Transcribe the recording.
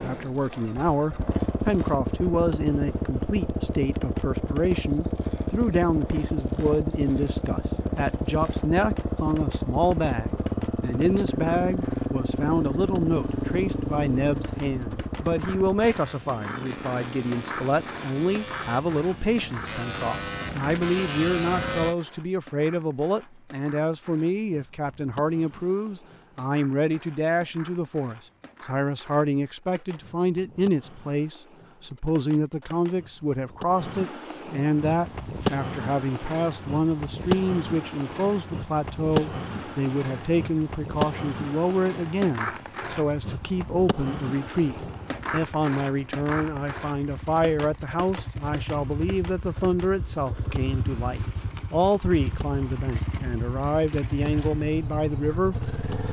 After working an hour, Pencroft, who was in a complete state of perspiration, threw down the pieces of wood in disgust. At Jop's neck hung a small bag, and in this bag was found a little note traced by Neb's hand. "But he will make us a fire," replied Gideon Spilett. "Only have a little patience, Pencroft. I believe we're not fellows to be afraid of a bullet, and as for me, if Captain Harding approves, I'm ready to dash into the forest." Cyrus Harding expected to find it in its place, supposing that the convicts would have crossed it, and that, after having passed one of the streams which enclosed the plateau, they would have taken the precaution to lower it again, so as to keep open a retreat. If on my return I find a fire at the house, I shall believe that the thunder itself came to light. All three climbed the bank and arrived at the angle made by the river,